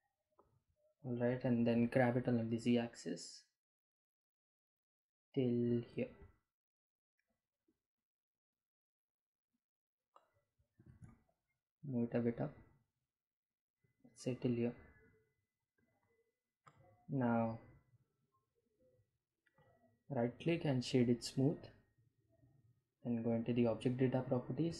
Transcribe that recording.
Alright, and then grab it along the z-axis till here. Move it a bit up, let's say till here. Now right click and shade it smooth, then go into the object data properties